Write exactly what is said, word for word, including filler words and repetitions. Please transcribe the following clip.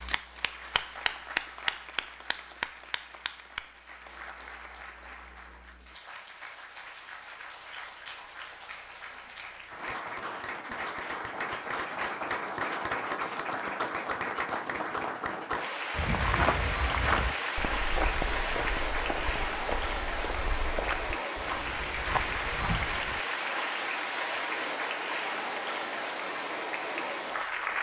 (no speech)